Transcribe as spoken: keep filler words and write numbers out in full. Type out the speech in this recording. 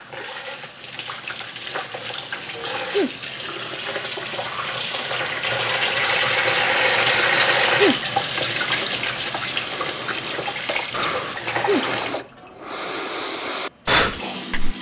(no speech)